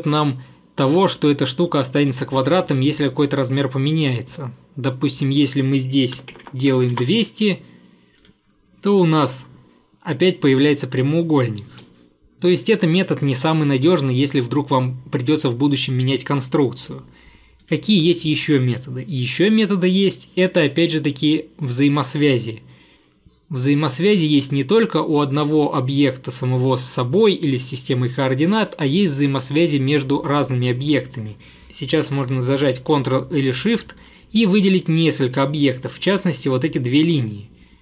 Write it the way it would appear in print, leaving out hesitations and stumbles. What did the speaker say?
нам того, что эта штука останется квадратом, если какой-то размер поменяется. Допустим, если мы здесь делаем 200, то у нас опять появляется прямоугольник. То есть это метод не самый надежный, если вдруг вам придется в будущем менять конструкцию. Какие есть еще методы? И еще методы есть, это опять же таки взаимосвязи. Взаимосвязи есть не только у одного объекта самого с собой или с системой координат, а есть взаимосвязи между разными объектами. Сейчас можно зажать Ctrl или Shift и выделить несколько объектов, в частности вот эти две линии.